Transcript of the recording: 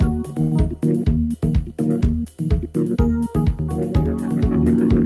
(no speech)